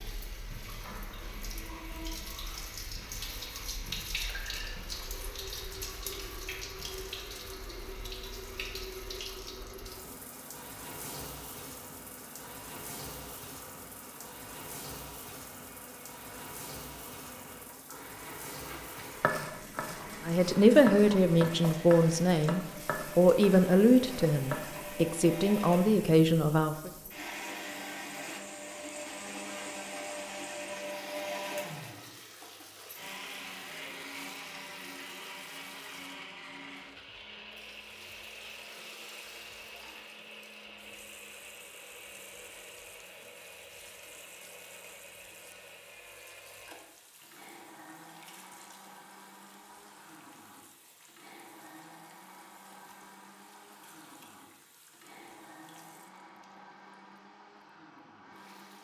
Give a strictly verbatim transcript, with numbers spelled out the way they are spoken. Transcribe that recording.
I had never heard her mention Vaughan's name, or even allude to him, excepting on the occasion of our...